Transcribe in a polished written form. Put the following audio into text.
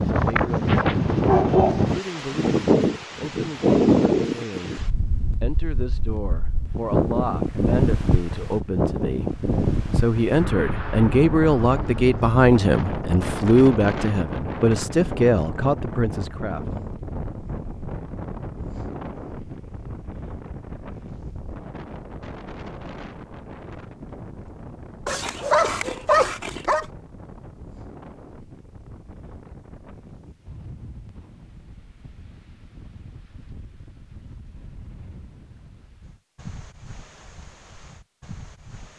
Enter this door, for Allah commandeth me to open to thee. So he entered, and Gabriel locked the gate behind him, and flew back to heaven. But a stiff gale caught the prince's craft.